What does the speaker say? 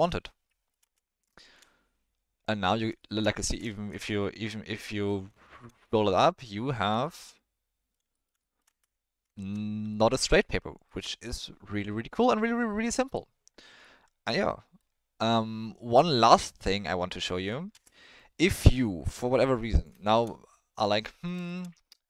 wanted. And now you, like I see, even if you roll it up, you have not a straight paper, which is really cool and really simple. And yeah, one last thing I want to show you. If you, for whatever reason, now are like,